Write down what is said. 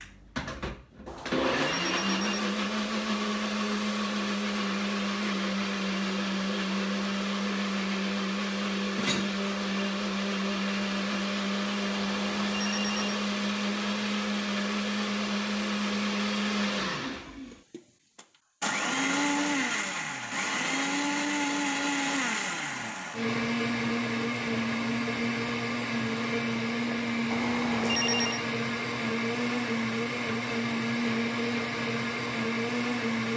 (no speech)